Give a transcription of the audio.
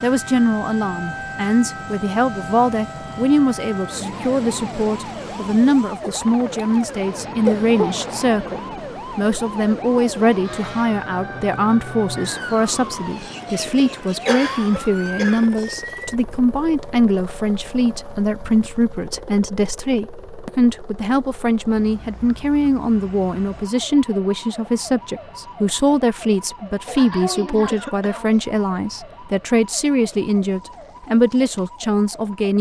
There was general alarm, and, with the help of Waldeck, William was able to secure the support of a number of the small German states in the Rhenish circle, most of them always ready to hire out their armed forces for a subsidy. His fleet was greatly inferior in numbers to the combined Anglo-French fleet under Prince Rupert and d'Estrées. And, with the help of French money, had been carrying on the war in opposition to the wishes of his subjects, who saw their fleets but feebly supported by their French allies, their trade seriously injured, and with little chance of gaining